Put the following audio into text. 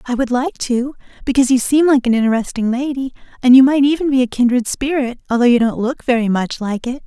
I would like to, because you seem like an interesting lady, and you might even be a kindred spirit, although you don't look very much like it.